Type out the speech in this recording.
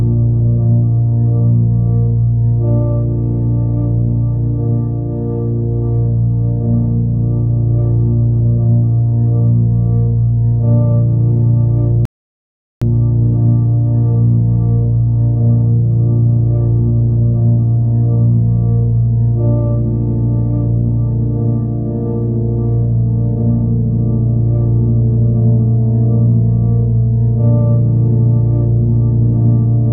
(no speech)